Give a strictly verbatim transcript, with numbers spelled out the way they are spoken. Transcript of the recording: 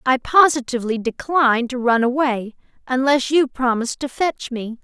I positively decline to run away unless you promise to fetch me.